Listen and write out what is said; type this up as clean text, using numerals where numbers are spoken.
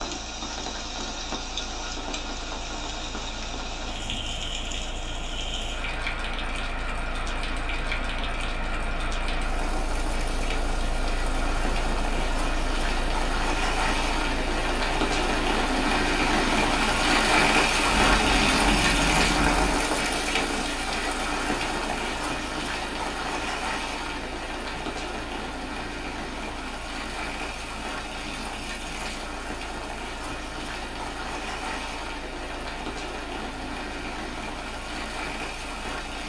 (no speech)